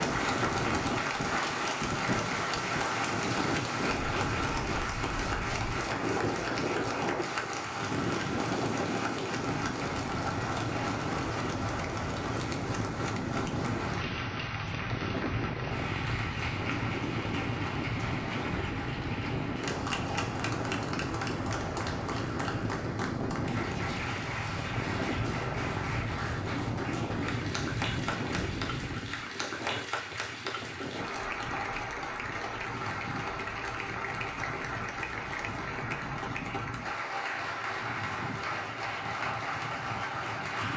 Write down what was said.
(no speech)